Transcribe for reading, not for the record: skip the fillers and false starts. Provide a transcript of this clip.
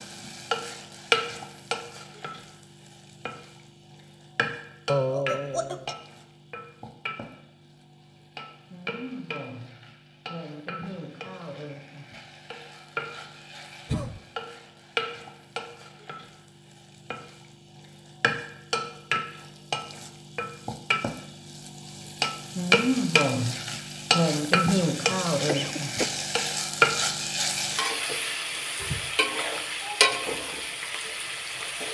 (no speech)